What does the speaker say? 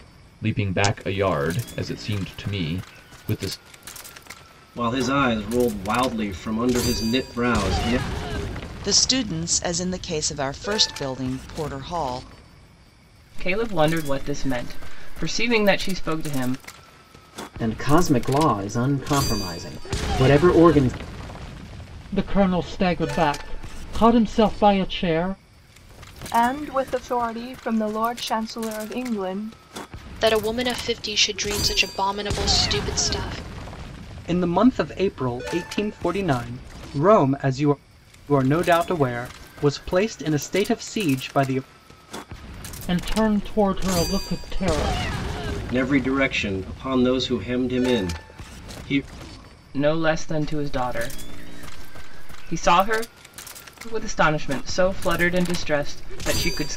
leaping back a yard, as it seemed to me, with this... While his eyes rolled wildly from under his knit brows. The students, as in the case of our first building, Porter Hall... Caleb wondered what this meant, perceiving that she spoke to him. And cosmic law is uncompromising. Whatever organs... The colonel staggered back, caught himself by a chair, and with authority from the Lord Chancellor of England, that a woman of 50 should dream such abominable, stupid stuff. In the month of April, 1849, Rome, as you are no doubt aware, was placed in a state of siege by the... And turned toward her a look of terror. In every direction, upon those who hemmed him in. He... No less than to his daughter. He saw her with astonishment, so fluttered and distressed that she could